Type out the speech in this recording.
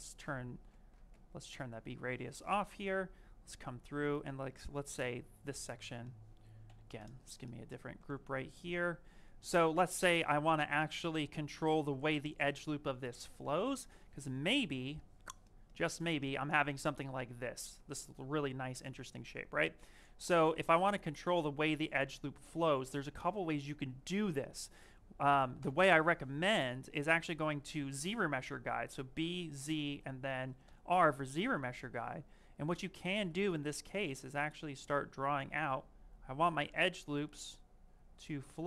let's turn that beat radius off here. Let's come through and let's say this section, again, let's give me a different group right here. So let's say I want to actually control the way the edge loop of this flows, because maybe, just maybe, I'm having something like this. This is a really nice, interesting shape, right? So if I want to control the way the edge loop flows, there's a couple ways you can do this. The way I recommend is actually going to Z-Remesher Guide. So B, Z, and then R for Z-Remesher Guide. And what you can do in this case is actually start drawing out. I want my edge loops to flow